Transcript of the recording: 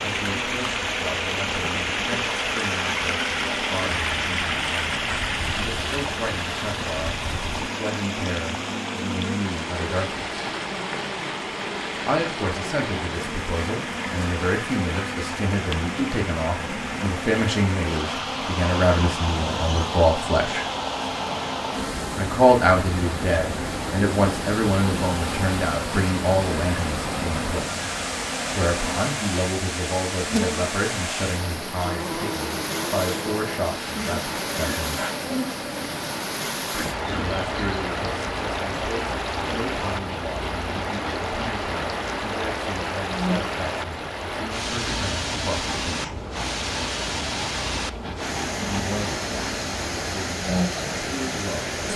I, of course, assented to this proposal, and in a very few minutes the skin had been neatly taken off, and the famishing natives began a ravenous meal on the raw flesh. I called out that he was dead, and at once everyone in the boat turned out, bringing all the lanterns to my place. Whereupon he leveled his revolver at the leopard and shutting his eyes tightly, fired 4 shots at that gentleman. The last year of the